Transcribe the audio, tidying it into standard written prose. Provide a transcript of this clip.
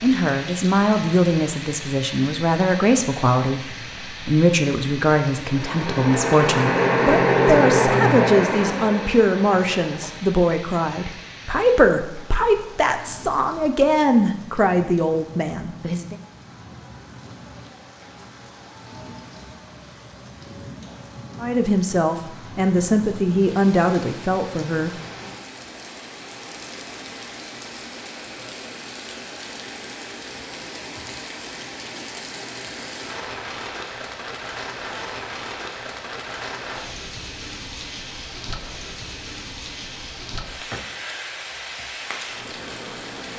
In her, this mild yieldingness of disposition was rather a graceful quality. In Richard it was regarded as contemptible misfortune. "But they're savages, these unpure Martians," the boy cried. "Piper, pipe that song again," cried the old man. Pride of himself, and the sympathy he undoubtedly felt for her,